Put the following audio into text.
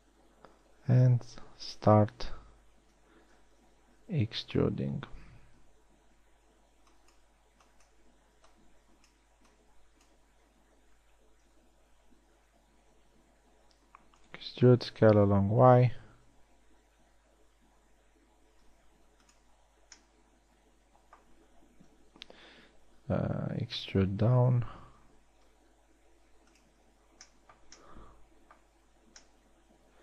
and start extruding. Extrude scale along Y. Extrude down.